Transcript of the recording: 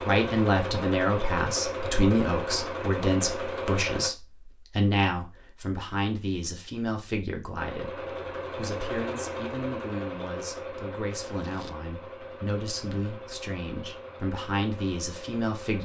Right and left of a narrow pass, between the oaks, were dense bushes. And now, from behind these a female figure glided, whose appearance even in the gloom was, though graceful in outline, noticeably strange. From behind these a female figure